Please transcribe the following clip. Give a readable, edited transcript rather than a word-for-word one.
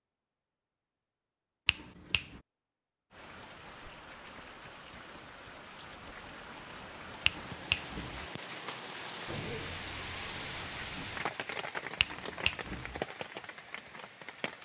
(no speech)